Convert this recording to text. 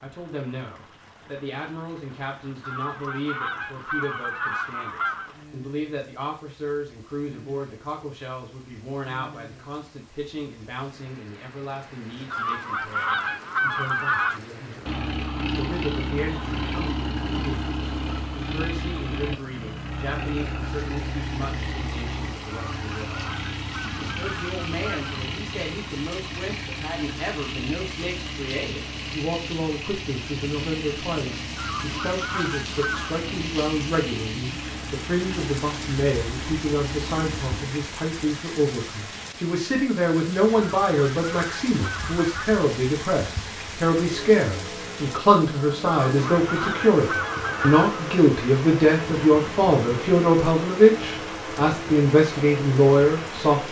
I told them no, that the admirals and captains did not believe that the torpedo boats could stand it, and believed that the officers and crews aboard the cockleshells would be worn out by the constant pitching and bouncing and the everlasting need to make them pay. Courtesy and good breeding, Japanese can certainly teach much to the nation of the rest of the world. He spoke to the old man, and he said he could most wish there hadn't ever been no snakes created. He walked along quickly through the November twilight. His stout fingers slipped striking round regularly, the fringe of the bottom mail keeping onto the side top of his tight-fitting overcoat. She was sitting there with no one by her but Maxima, who was terribly depressed, terribly scared, and clung to her side as though for security. "Not guilty of the death of your father, Fyodor Pavlovich?" asked the investigating lawyer, softly.